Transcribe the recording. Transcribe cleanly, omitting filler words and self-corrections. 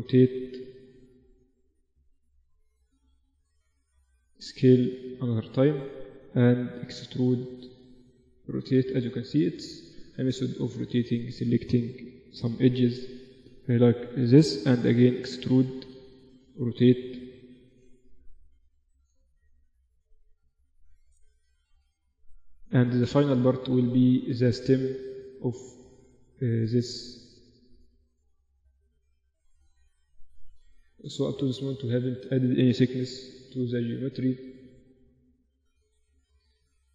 روتيت scale another time and extrude rotate. As you can see, it's a method of rotating, selecting some edges like this, and again extrude, rotate. And the final part will be the stem of this. So up to this moment we haven't added any thickness to the geometry.